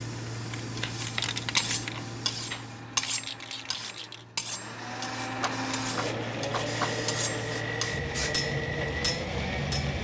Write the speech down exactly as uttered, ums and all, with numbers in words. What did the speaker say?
(no speech)